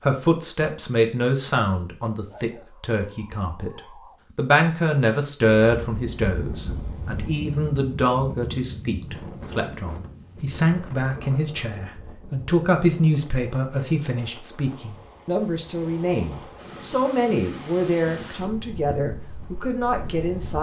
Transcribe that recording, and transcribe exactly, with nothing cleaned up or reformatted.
Her footsteps made no sound on the thick Turkey carpet. The banker never stirred from his doze, and even the dog at his feet slept on. He sank back in his chair and took up his newspaper as he finished speaking. Numbers still remain. So many were there come together who could not get inside